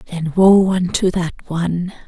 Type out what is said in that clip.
Then woe unto that one